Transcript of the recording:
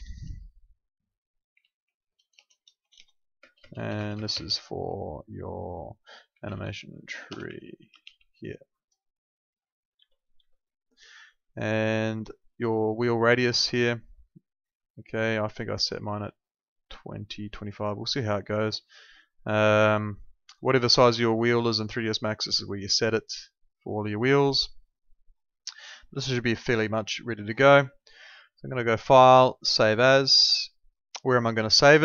And this is for your animation tree here. And your wheel radius here. Okay, I think I set mine at 20, 25. We'll see how it goes. Whatever size your wheel is in 3ds Max, this is where you set it for all of your wheels. This should be fairly much ready to go. So I'm going to go File, Save As. Where am I going to save